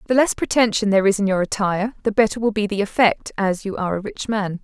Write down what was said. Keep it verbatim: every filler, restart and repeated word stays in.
The less pretension there is in your attire, the better will be the effect, as you are a rich man.